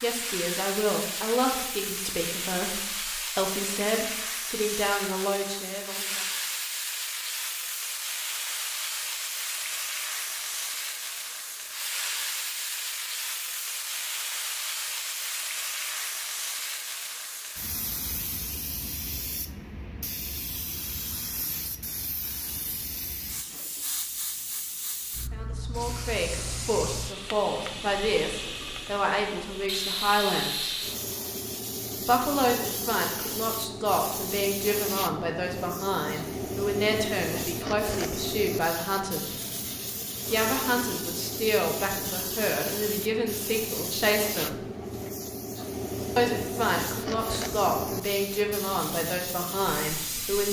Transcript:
Yes, dears, I will. I love getting to speak with her, Elsie said, sitting down in a low chair. Found a small creek at the foot of the falls. By this, they were able to reach the highlands. Buffaloes in front could not stop from being driven on by those behind, who in their turn would be closely pursued by the hunters. The other hunters would steal back to the herd and with a given signal chase them. Those in front could not stop from being driven on by those behind, who in